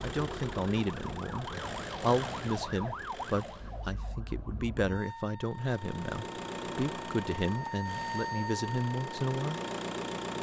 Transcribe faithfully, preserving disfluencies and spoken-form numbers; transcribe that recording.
I don't think I'll need him anymore. I'll miss him, but I think it would be better if I don't have him now. Be good to him, and let me visit him once in a while."